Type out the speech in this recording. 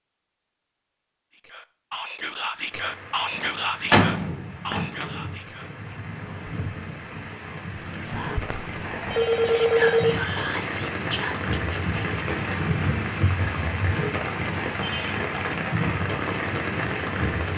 Life is just a dream.